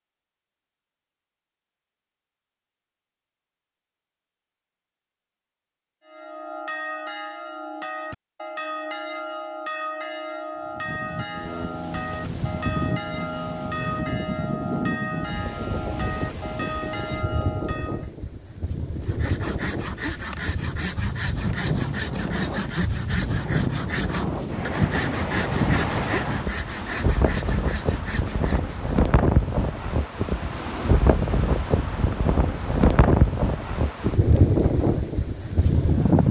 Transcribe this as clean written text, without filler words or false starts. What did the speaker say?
(no speech)